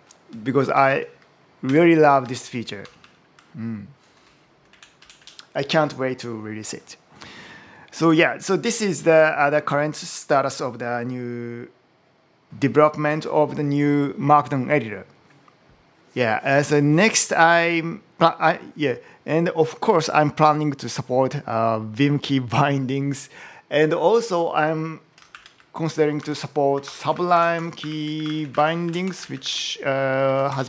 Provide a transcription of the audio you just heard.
because I really love this feature. I can't wait to release it. So yeah, so this is the current status of the new development of the new Markdown editor. Yeah, so next and of course I'm planning to support Vim key bindings, and also I'm considering to support Sublime key bindings, which has